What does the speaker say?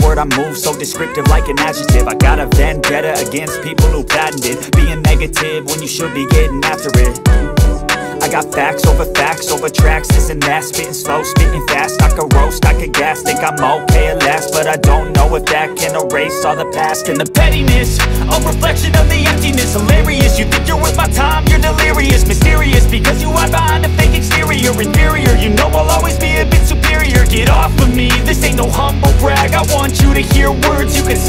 word, I move so descriptive like an adjective. I got a vendetta against people who patented being negative when you should be getting after it. I got facts over tracks, this and that. Spitting slow, spitting fast, I could roast, I could gas. Think I'm okay at last, but I don't know if that can erase all the past. And the pettiness, a reflection of the emptiness. Hilarious, you think you're worth my time, you're delirious. Mysterious, because you hide behind a fake exterior. Inferior, you know I'll always be a bit superior. Get off of me, this ain't no humble brag. I want you to hear words you can